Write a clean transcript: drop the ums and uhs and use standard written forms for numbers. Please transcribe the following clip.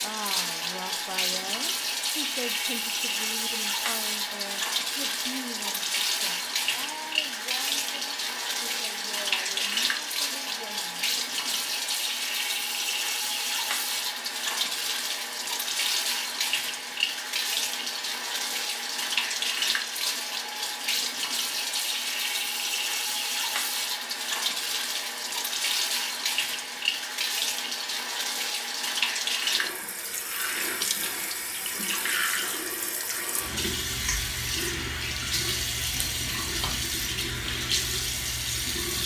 Raphael, he said tentatively with an inquiring air, "What do you want to success?" "I wanted to say you're a remarkable woman."